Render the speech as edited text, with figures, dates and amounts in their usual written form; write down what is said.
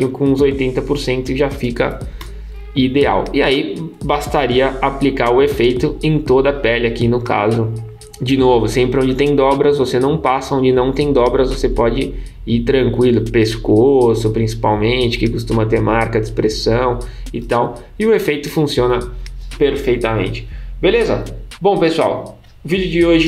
e com uns 80% já fica ideal. E aí bastaria aplicar o efeito em toda a pele aqui no caso. De novo, sempre onde tem dobras você não passa, onde não tem dobras você pode ir tranquilo, pescoço principalmente, que costuma ter marca de expressão e tal, e o efeito funciona perfeitamente. Beleza? Bom pessoal, o vídeo de hoje